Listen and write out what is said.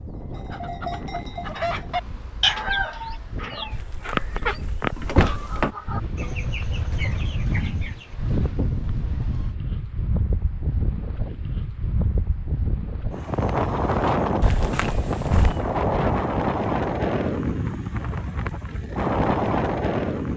(no speech)